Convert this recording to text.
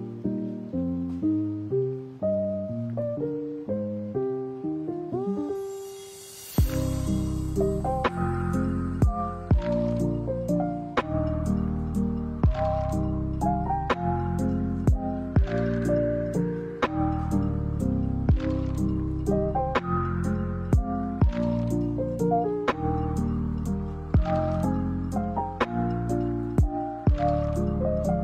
(no speech)